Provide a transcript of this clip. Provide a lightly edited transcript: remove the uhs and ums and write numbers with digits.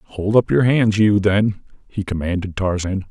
"Hold up your hands, you, then," he commanded Tarzan.